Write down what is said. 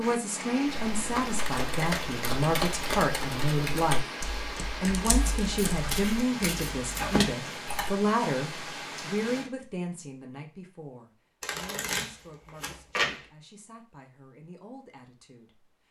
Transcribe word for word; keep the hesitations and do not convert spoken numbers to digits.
There was a strange, unsatisfied vacuum in Margaret's heart and mode of life, and once when she had dimly hinted this to Edith, the latter, wearied with dancing the night before, stroked Margaret's cheek as she sat by her in the old attitude,